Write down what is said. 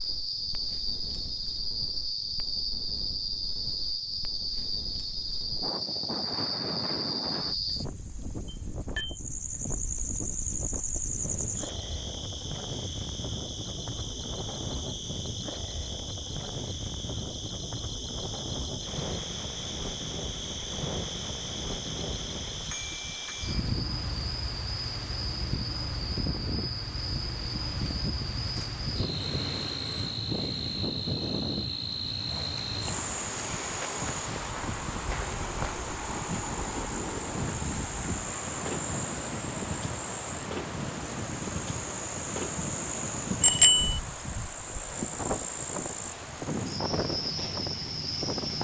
(no speech)